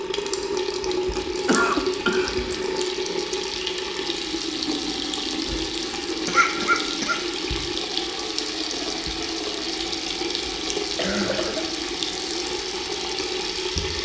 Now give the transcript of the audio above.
(no speech)